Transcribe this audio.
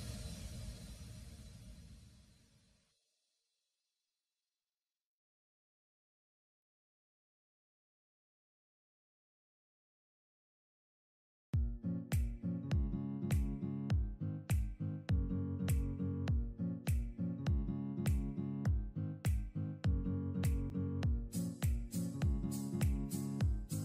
(no speech)